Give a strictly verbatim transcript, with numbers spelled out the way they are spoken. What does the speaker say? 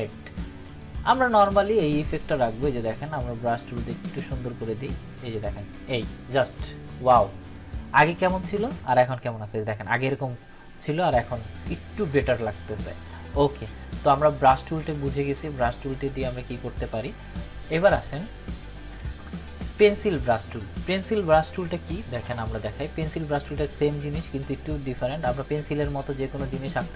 Effect. আমরা normally এই ইফেক্টটা রাখবো, এই যে দেখেন আমরা ব্রাশ টুল দিয়ে একটু সুন্দর করে দিই, এই যে দেখেন এই জাস্ট ওয়াও, আগে কেমন ছিল আর এখন কেমন আছে দেখেন, আগে এরকম ছিল আর এখন একটু বেটার লাগতেছে। ওকে, তো আমরা ব্রাশ টুলটা বুঝে গেছি, ব্রাশ টুলটি দিয়ে আমরা কি করতে পারি। এবার আসেন পেন্সিল ব্রাশ টুল। পেন্সিল ব্রাশ টুলটা কি দেখেন আমরা দেখাই। পেন্সিল ব্রাশ টুলটা সেম জিনিস কিন্তু একটু ডিফারেন্ট। আমরা পেন্সিলের মতো যে কোনো জিনিস আঁকতে